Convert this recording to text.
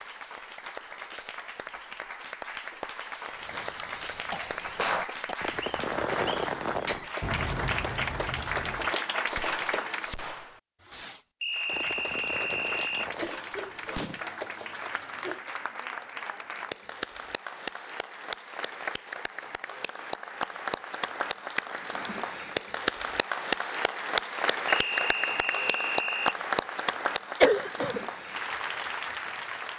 (no speech)